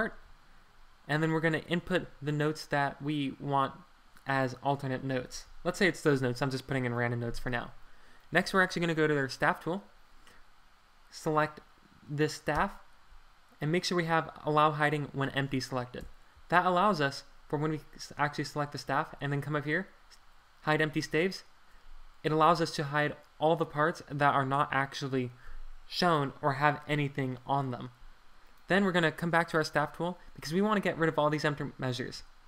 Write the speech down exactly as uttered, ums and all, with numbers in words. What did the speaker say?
and then we're going to input the notes that we want as alternate notes. Let's say it's those notes. I'm just putting in random notes for now. Next, we're actually going to go to their staff tool, select this staff, and make sure we have allow hiding when empty selected. That allows us for when we actually select the staff and then come up here, hide empty staves, it allows us to hide all the parts that are not actually shown or have anything on them. Then we're going to come back to our staff tool because we want to get rid of all these empty measures.